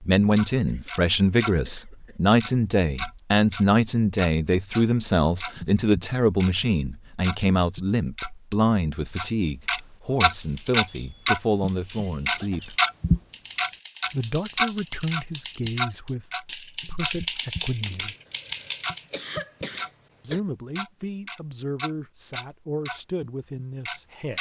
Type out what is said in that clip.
Men went in, fresh and vigorous, night and day, and night and day they threw themselves into the terrible machine, and came out limp, blind with fatigue, hoarse and filthy, to fall on the floor and sleep. The doctor returned his gaze with perfect equanimity. Presumably, the observer sat or stood within this head.